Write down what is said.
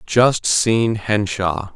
Just seen Henshaw.